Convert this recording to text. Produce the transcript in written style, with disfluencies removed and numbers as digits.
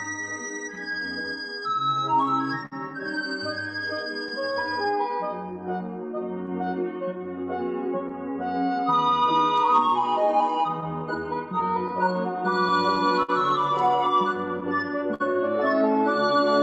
(no speech)